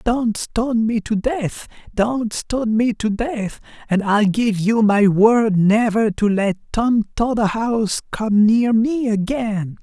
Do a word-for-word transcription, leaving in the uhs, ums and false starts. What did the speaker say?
Don't stone me to death, don't stone me to death, and I'll give you my word never to let Tom Totherhouse come near me again."